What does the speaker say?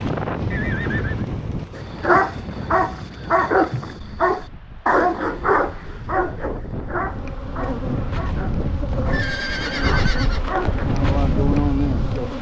(no speech)